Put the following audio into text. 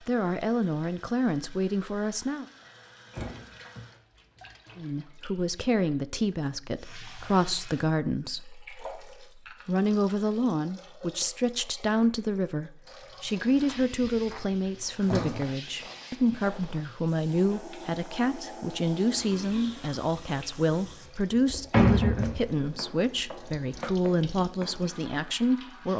There are Eleanor and Clarence waiting for us now. Who was carrying the tea basket, crossed the gardens. Running over the lawn, which stretched down to the river, she greeted her 2 little playmates from the vicarage. A carpenter whom I knew had a cat which in due season, as all cats will, produced a litter of kittens, which, very cool and thoughtless was the action, were